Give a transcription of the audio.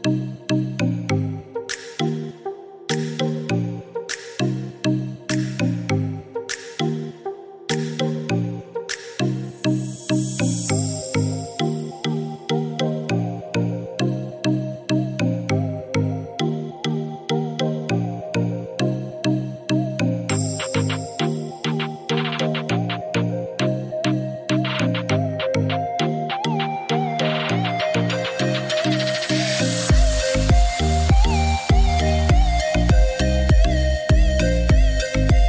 (no speech)